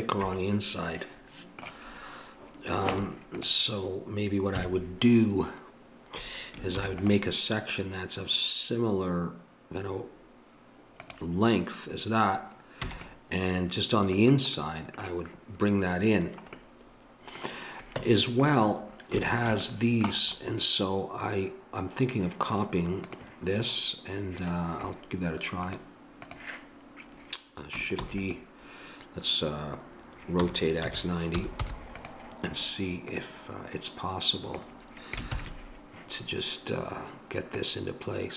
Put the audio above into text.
on the inside. So maybe what I would do is I would make a section that's of similar, length as that, and just on the inside I would bring that in. As well, it has these, and so I'm thinking of copying this, and I'll give that a try. Shift D, let's rotate X90 and see if it's possible to just get this into place.